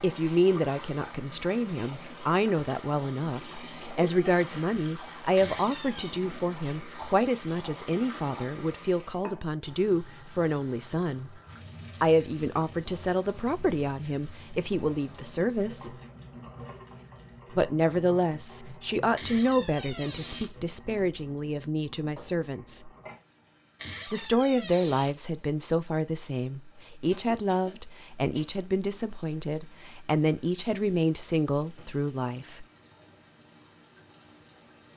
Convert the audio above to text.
If you mean that I cannot constrain him, I know that well enough. As regards money, I have offered to do for him quite as much as any father would feel called upon to do for an only son. I have even offered to settle the property on him if he will leave the service. But nevertheless, she ought to know better than to speak disparagingly of me to my servants. The story of their lives had been so far the same. Each had loved, and each had been disappointed, and then each had remained single through life.